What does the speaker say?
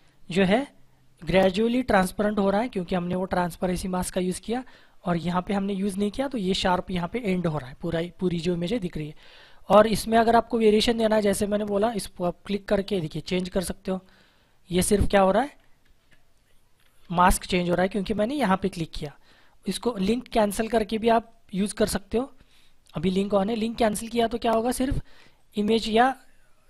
जो है gradually transparent हो रहा है क्योंकि हमने वो ट्रांसपेरेंसी मास्क का यूज किया, और यहाँ पे हमने यूज नहीं किया तो ये शार्प यहाँ पे एंड हो रहा है, पूरी जो इमेज है दिख रही है। और इसमें अगर आपको वेरिएशन देना है, जैसे मैंने बोला, इसको आप क्लिक करके देखिए चेंज कर सकते हो। ये सिर्फ क्या हो रहा है, मास्क चेंज हो रहा है क्योंकि मैंने यहाँ पे क्लिक किया। इसको लिंक कैंसिल करके भी आप यूज कर सकते हो। अभी लिंक ऑन है, लिंक कैंसिल किया तो क्या होगा, सिर्फ इमेज या